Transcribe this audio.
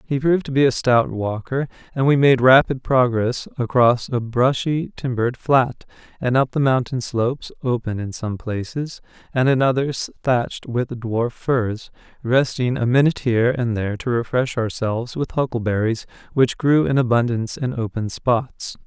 He proved to be a stout walker, and we made rapid progress across a brushy, timbered flat, and up the mountain slopes, open in some places, and in others thatched with dwarf firs, resting a minute here and there to refresh ourselves with huckleberries, which grew in abundance in open spots.